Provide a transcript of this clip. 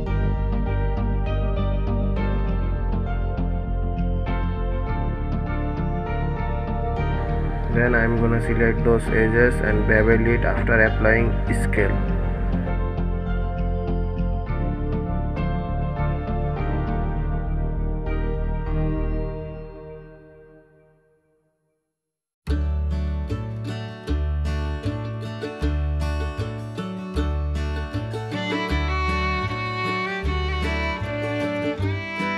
Then I am gonna select those edges and bevel it after applying scale.